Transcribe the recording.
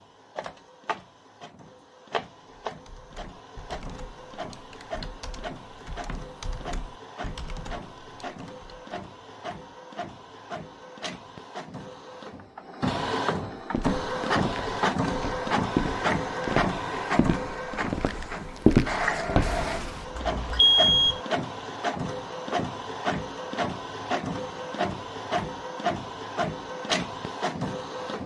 (no speech)